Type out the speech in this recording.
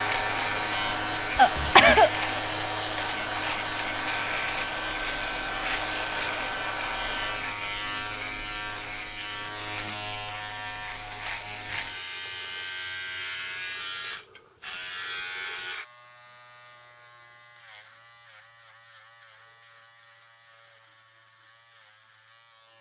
(no speech)